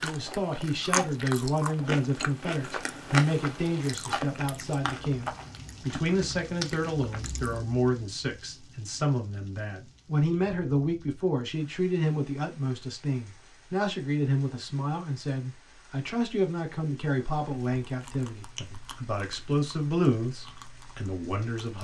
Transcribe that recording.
His thought he sheltered those wandering bands of Confederates and make it dangerous to step outside the camp. Between the 2nd and 3rd alone, there are more than 6, and some of them bad. When he met her the week before, she had treated him with the utmost esteem. Now she greeted him with a smile and said, "I trust you have not come to carry Papa away in captivity." About explosive balloons and the wonders of